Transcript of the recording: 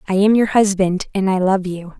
I am your husband, and I love you.